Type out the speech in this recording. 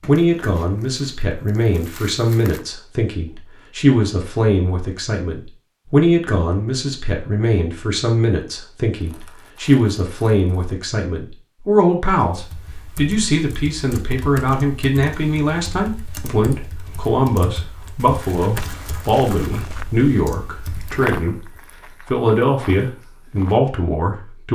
When he had gone, Mrs. Pett remained for some minutes, thinking. She was aflame with excitement. "We're old pals. Did you see the piece in the paper about him kidnapping me last time? Cleveland, Columbus, Buffalo, Albany, New York, Trenton, Philadelphia, and Baltimore